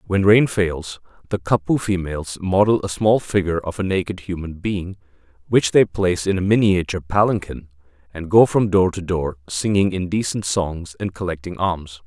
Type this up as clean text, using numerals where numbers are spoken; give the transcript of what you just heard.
When rain fails, the Kapu females model a small figure of a naked human being, which they place in a miniature palanquin and go from door to door singing indecent songs and collecting alms.